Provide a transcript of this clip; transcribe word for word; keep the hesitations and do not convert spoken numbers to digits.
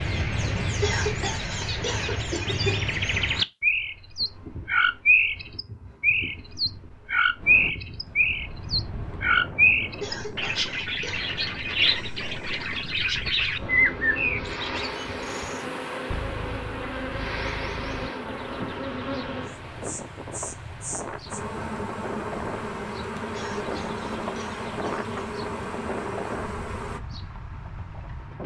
(no speech)